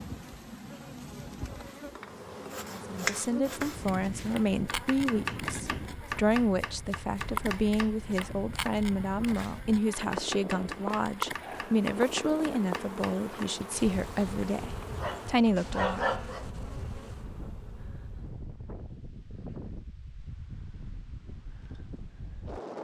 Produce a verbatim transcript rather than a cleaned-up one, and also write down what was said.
They descended from Florence and remained three weeks, during which the fact of her being with his old friend Madame Moreau, in whose house she had gone to lodge, made it virtually inevitable that he should see her every day. Tiny looked around.